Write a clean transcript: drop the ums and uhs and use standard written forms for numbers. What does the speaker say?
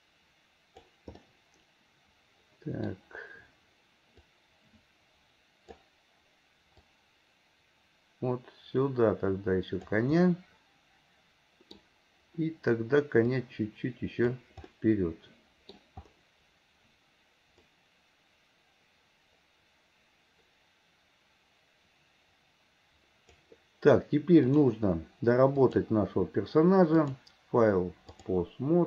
Так. Вот сюда тогда еще коня. И тогда коня чуть-чуть еще вперед. Так, теперь нужно доработать нашего персонажа. Файл, посмотр.